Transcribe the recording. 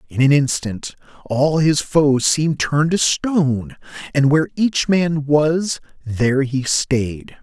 In an instant, all his foes seemed turned to stone, and where each man was, there he stayed.